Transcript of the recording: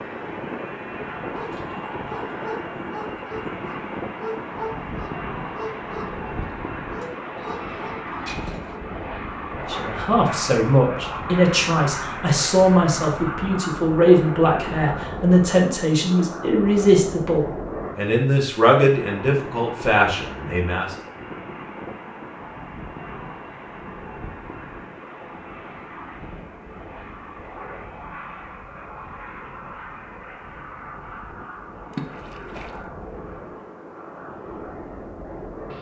Half so much. In a trice, I saw myself with beautiful raven black hair, and the temptation was irresistible. And in this rugged and difficult fashion, they met.